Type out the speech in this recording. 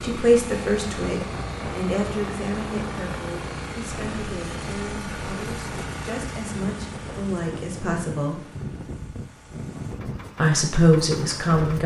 She placed the first twig, and after examining it carefully, discovered the appearance colors just as much alike as possible. I suppose it was common